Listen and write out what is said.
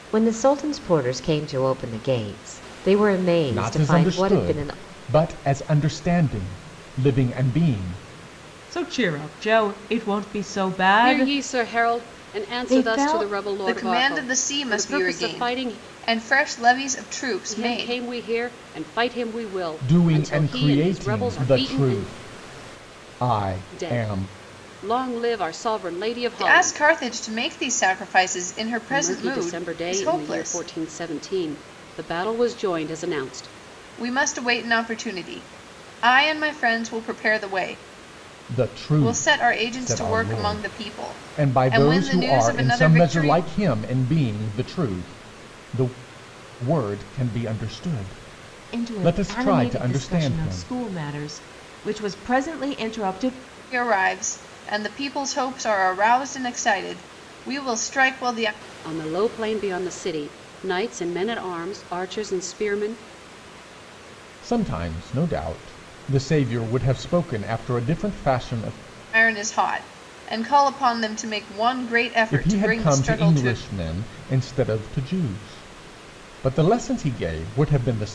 When the Sultan's porters came to open the gates, they were amazed to find what had been but as understanding, living and being. So cheer up, Joe. It won't be so bad. Hear ye, Sir Harold, and answer thus to the rebel Lord of Arkell. The command of the sea must be regained, and fresh levies of troops made. Came we here, and fight him we will, doing and creating the truth. I am. Long live our sovereign Lady of Holland. To ask Carthage to make these sacrifices in her present mood December day is hopeless. In the year 1417, the battle was joined as announced. We must await an opportunity. I and my friends will prepare the way. The truth. We'll set our agents to work among the people. And by those who are in some measure like him in being the truth, the word can be understood. Let us try to understand him. School matters, which was presently interrupted. He arrives, and the people's hopes are aroused and excited. We will strike while the... On the low plain beyond the city, knights and men-at-arms, archers and spearmen. Sometimes, no doubt, the Savior would have spoken after a different fashion of... Iron is hot, and call upon them to make one great effort to bring the struggle to... If he had come to Englishmen instead of to Jews. But the lessons he gave would have been the